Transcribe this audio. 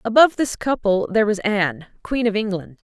Above this couple there was Anne, Queen of England.